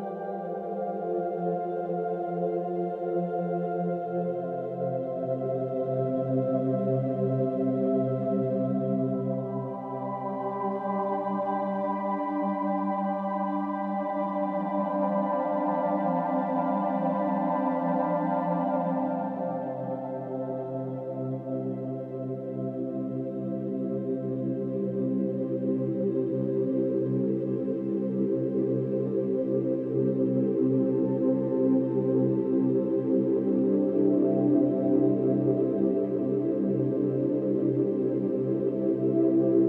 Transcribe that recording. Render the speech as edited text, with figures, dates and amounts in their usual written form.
(no speech)